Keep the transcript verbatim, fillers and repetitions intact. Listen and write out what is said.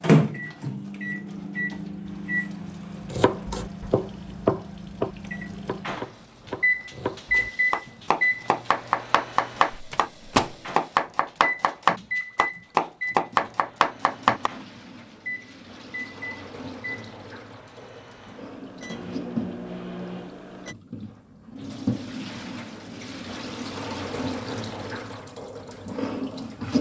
(no speech)